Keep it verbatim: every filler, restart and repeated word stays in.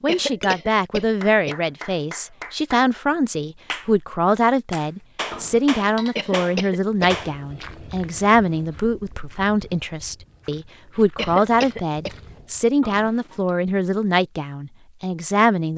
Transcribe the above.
When she got back with a very red face, she found Phronsie, who had crawled out of bed, sitting down on the floor in her little nightgown, and examining the boot with profound interest. Who had crawled out of bed, sitting down on the floor in her little nightgown, and examining